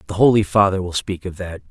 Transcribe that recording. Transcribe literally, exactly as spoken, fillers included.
The Holy Father will speak of that.